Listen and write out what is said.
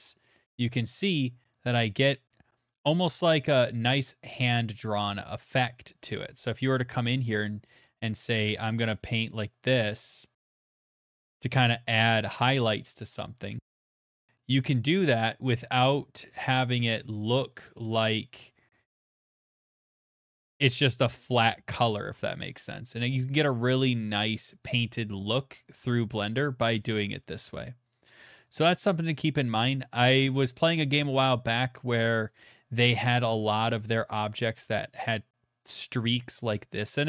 you can see that I get almost like a nice hand-drawn effect to it. So if you were to come in here and say, I'm going to paint like this to kind of add highlights to something, you can do that without having it look like it's just a flat color, if that makes sense. And you can get a really nice painted look through Blender by doing it this way. So that's something to keep in mind. I was playing a game a while back where they had a lot of their objects that had streaks like this in